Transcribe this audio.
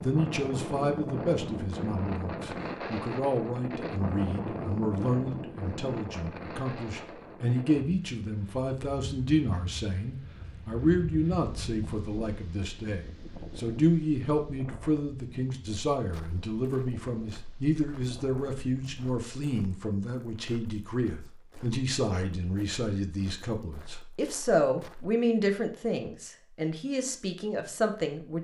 Then he chose 5 of the best of his monologues, who could all write and read, and were learned, intelligent, accomplished, and he gave each of them 5,000 dinars, saying, I reared you not save for the like of this day. So do ye help me to further the king's desire, and deliver me from his. Neither is there refuge nor fleeing from that which he decreeth. And he sighed and recited these couplets. If so, we mean different things, and he is speaking of something which